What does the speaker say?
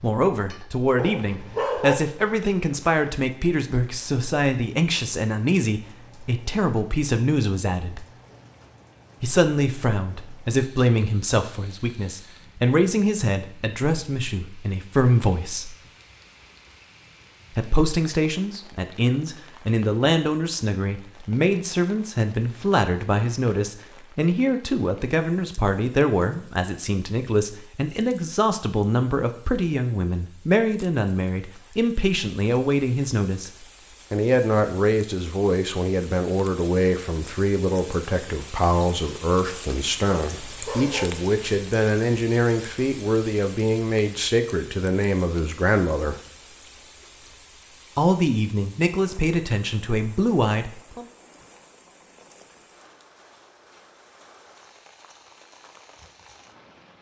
Moreover, toward evening, as if everything conspired to make Petersburg society anxious and uneasy, a terrible piece of news was added. He suddenly frowned, as if blaming himself for his weakness, and raising his head, addressed Michaud in a firm voice. At posting stations, at inns, and in the landowner's snuggery, maidservants had been flattered by his notice, and here too at the governor's party there were, as it seemed to Nicholas, an inexhaustible number of pretty young women, married and unmarried, impatiently awaiting his notice. And he had not raised his voice when he had been ordered away from 3 little protective piles of earth and stone, each of which had been an engineering feat worthy of being made sacred to the name of his grandmother. All the evening Nicholas paid attention to a blue-eyed,